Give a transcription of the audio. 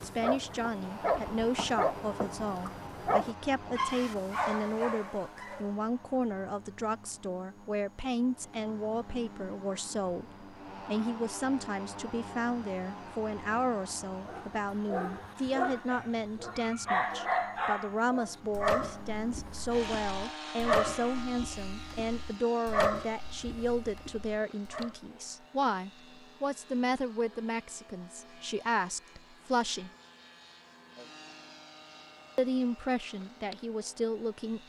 Spanish Johnny had no shop of his own, but he kept a table and an order book in one corner of the drugstore where paints and wallpaper were sold, and he was sometimes to be found there for an hour or so about noon. Thea had not meant to dance much, but the Ramos boys danced so well and were so handsome and adoring that she yielded to their entreaties. "Why? What's the matter with the Mexicans?" she asked, flushing. The impression that he was still looking